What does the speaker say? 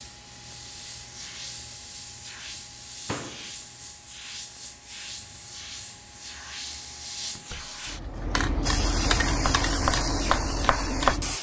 (no speech)